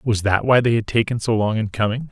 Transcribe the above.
Was that why they had taken so long in coming?